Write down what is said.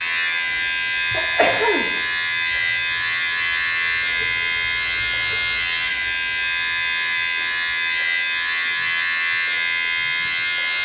(no speech)